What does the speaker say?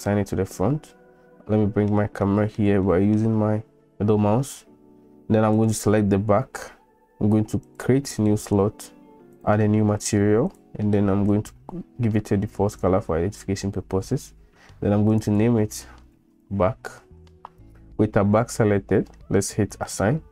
assign it to the front. Let me bring my camera here by using my middle mouse. Then I'm going to select the back. I'm going to create new slot, add a new material, and then I'm going to give it a default color for identification purposes. Then I'm going to name it back. With our back selected, let's hit assign.